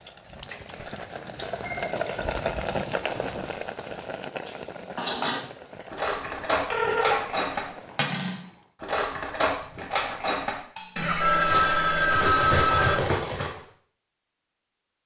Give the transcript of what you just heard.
(no speech)